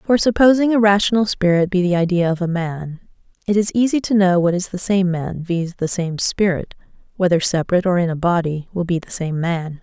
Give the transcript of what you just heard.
For supposing a rational spirit be the idea of a man, it is easy to know what is the same man, viz. the same spirit, whether separate or in a body, will be the same man.